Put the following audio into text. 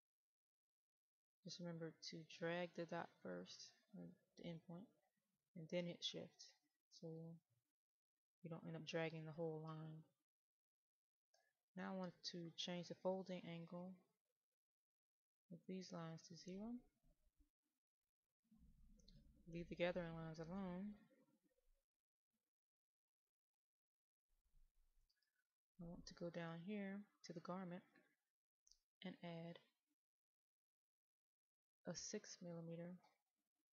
Just remember to drag the dot first, or the endpoint, and then hit shift, so you don't end up dragging the whole line. Now I want to change the folding angle of these lines to 0. Leave the gathering lines alone. I want to go down here to the garment and add a 6mm